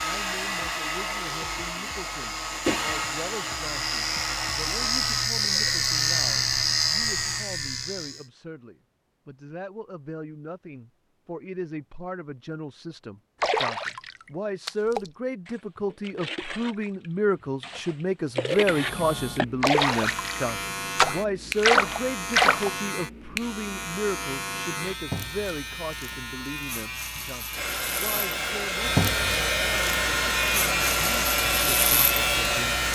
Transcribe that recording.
My name was originally had been Nicholson, as well as Johnson. But when you could call me Nicholson now, you would call me very absurdly. But that will avail you nothing, for it is a part of a general system. Johnson. Why, sir, the great difficulty of proving miracles should make us very cautious in believing them. Johnson. Why, sir, the great difficulty of proving miracles should make us very cautious in believing them. Johnson. Why, sir,